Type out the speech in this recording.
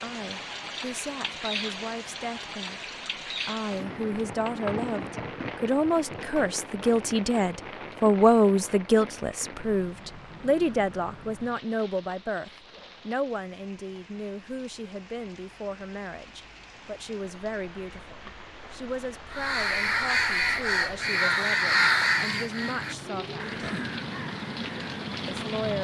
I, who sat by his wife's deathbed, I, who his daughter loved, could almost curse the guilty dead, for woes the guiltless proved. Lady Dedlock was not noble by birth. No one, indeed, knew who she had been before her marriage, but she was very beautiful. She was as proud and haughty, too, as she was lovely, and was much sought after. This lawyer